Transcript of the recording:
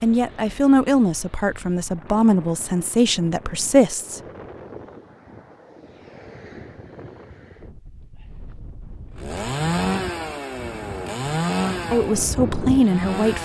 And yet I feel no illness apart from this abominable sensation that persists. Oh, it was so plain in her white